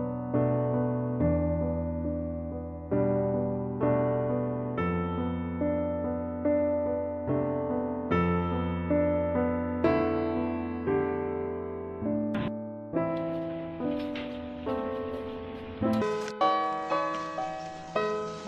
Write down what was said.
(no speech)